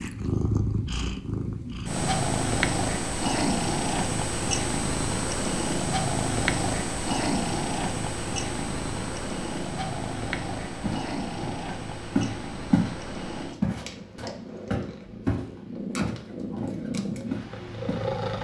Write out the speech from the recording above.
(no speech)